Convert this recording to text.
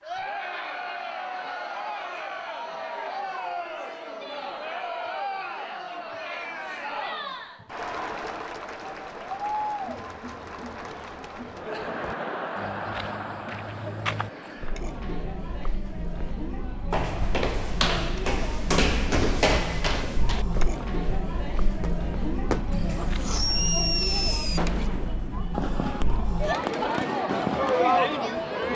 (no speech)